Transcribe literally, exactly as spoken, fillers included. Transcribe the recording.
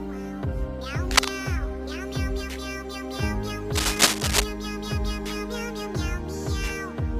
(no speech)